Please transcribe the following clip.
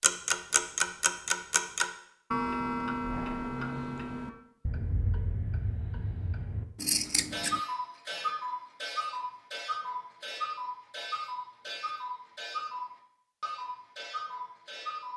(no speech)